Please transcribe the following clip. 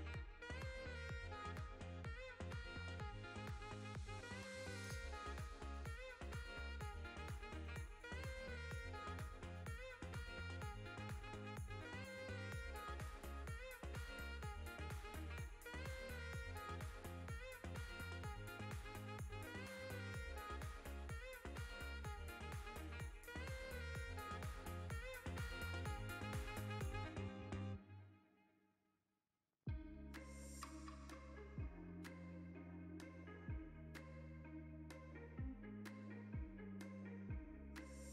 (no speech)